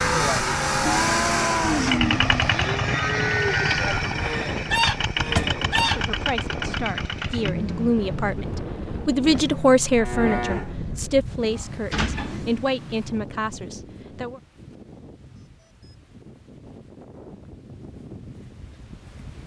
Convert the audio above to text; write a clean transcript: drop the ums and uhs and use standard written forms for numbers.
Here and gloomy apartment, with rigid horsehair furniture, stiff lace curtains, and white antimacassars that were